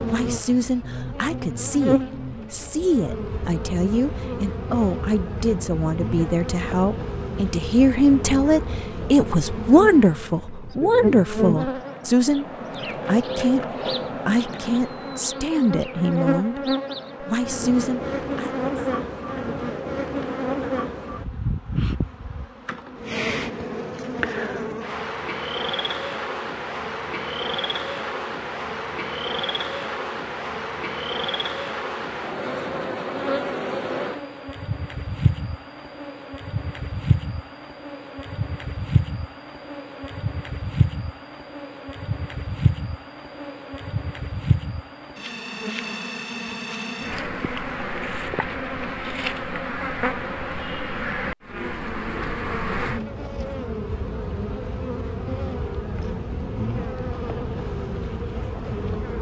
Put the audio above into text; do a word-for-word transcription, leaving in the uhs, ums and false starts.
Why, Susan, I could see it. See it, I tell you. And oh, I did so want to be there to help. And to hear him tell it, it was wonderful, wonderful. Susan, I can't, I can't stand it, he moaned. Why, Susan, I...